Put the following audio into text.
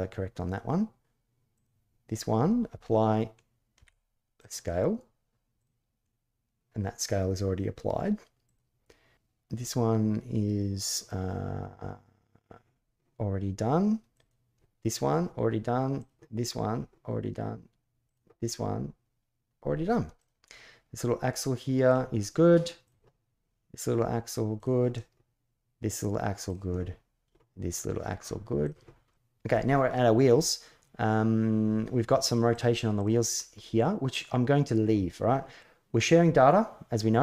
correct on that one. This one, apply a scale, and that scale is already applied. This one is already done. This one already done. This one already done. This one already done. This little axle here is good. This little axle good. This little axle good. This little axle good. Okay, now we're at our wheels. We've got some rotation on the wheels here, which I'm going to leave, right? We're sharing data, as we know.